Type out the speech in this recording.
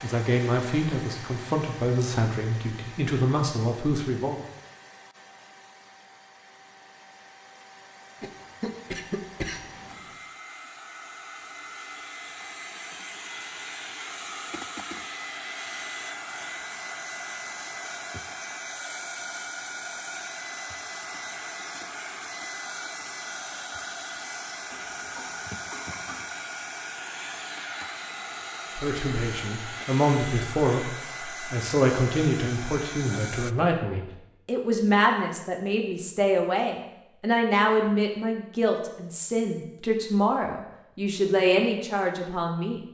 As I gained my feet, I was confronted by the thundering duty into the muzzle of whose revolver. Her humiliation. A moment before, and so I continued to importune her to enlighten me. It was madness that made me stay away, and I now admit my guilt and sin. After tomorrow, you should lay any charge upon me.